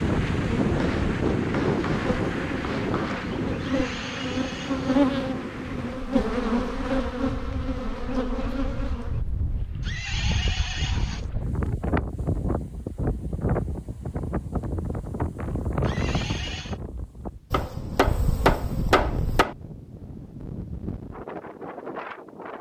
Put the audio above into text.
(no speech)